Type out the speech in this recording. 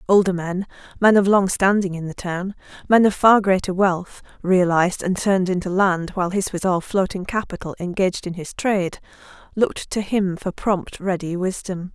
Older men of long standing in the town, men of far greater wealth, realised and turned into land while his was all floating capital engaged in his trade, looked to him for prompt, ready wisdom.